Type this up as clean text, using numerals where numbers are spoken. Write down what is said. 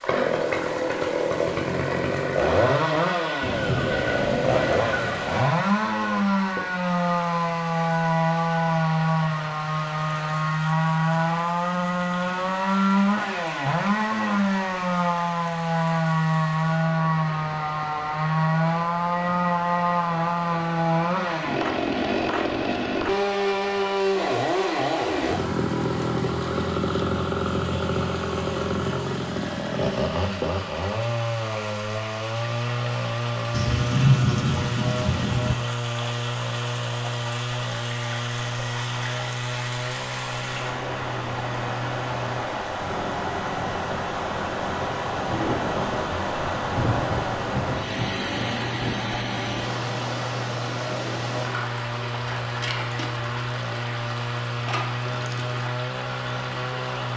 (no speech)